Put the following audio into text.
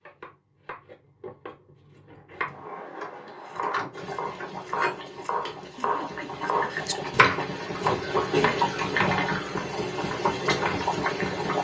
(no speech)